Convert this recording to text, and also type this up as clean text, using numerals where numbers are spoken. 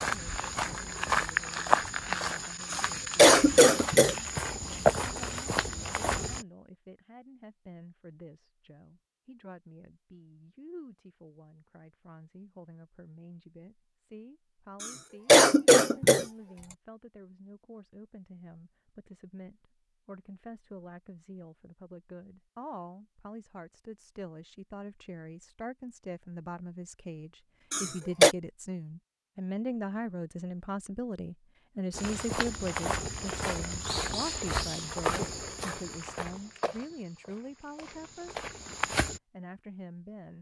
If it hadn't have been for this, Joe. He drawed me a beautiful one, cried Phronsie, holding up her mangy bit. See, Polly, see? Prince Levine felt that there was no course open to him but to submit, or to confess to a lack of zeal for the public good. Polly's heart stood still as she thought of Cherry, stark and stiff in the bottom of his cage, if he didn't get it soon. And mending the high roads is an impossibility, and as soon as they put bridges, they're saying, "Lofty," cried Joe, completely stunned. "Really and truly, Polly Pepper?" And after him, Ben,